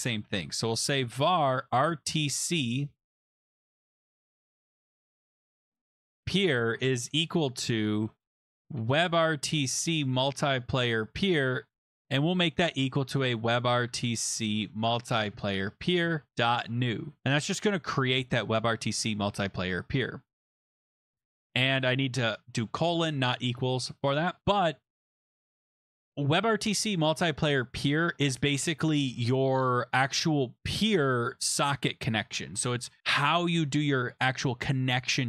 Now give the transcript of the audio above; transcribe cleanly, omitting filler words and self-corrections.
same thing. So we'll say var RTC peer is equal to WebRTC multiplayer peer, and we'll make that equal to a WebRTC multiplayer peer dot new. And that's just going to create that WebRTC multiplayer peer. And I need to do colon, not equals for that. But WebRTC multiplayer peer is basically your actual peer socket connection. So it's how you do your actual connection